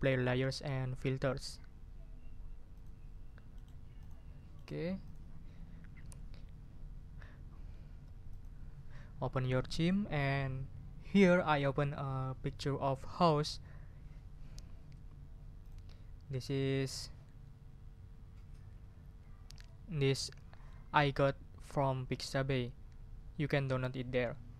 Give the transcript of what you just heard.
player layers and filters. Okay, open your theme, and here I open a picture of house. This I got from Pixabay. You can download it there.